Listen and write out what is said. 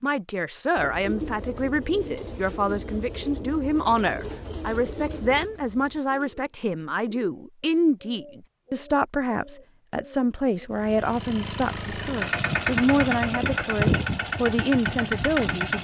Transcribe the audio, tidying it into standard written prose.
My dear sir, I emphatically repeat it. Your father's convictions do him honour. I respect them as much as I respect him. I do, indeed. To stop, perhaps, at some place where I had often stopped with her, was more than I had the courage or the insensibility to